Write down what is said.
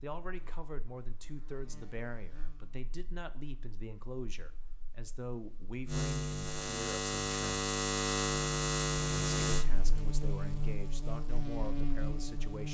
They already covered more than 2/3 of the barrier, but they did not leap into the enclosure, as though wavering in the fear of some trap. The task in which they were engaged thought no more of the perilous situation